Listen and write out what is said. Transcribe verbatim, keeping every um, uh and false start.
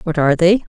What are they?